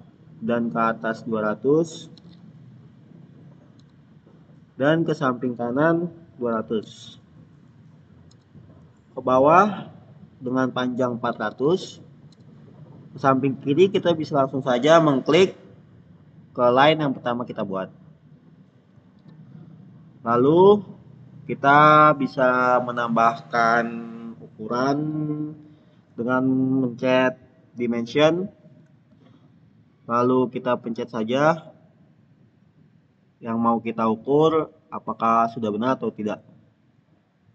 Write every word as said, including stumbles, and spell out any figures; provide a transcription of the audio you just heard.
dan ke atas dua ratus, dan ke samping kanan dua ratus. Ke bawah dengan panjang empat ratus. Ke samping kiri kita bisa langsung saja mengklik ke line yang pertama kita buat. Lalu kita bisa menambahkan ukuran dengan mencet dimension. Lalu kita pencet saja yang mau kita ukur apakah sudah benar atau tidak.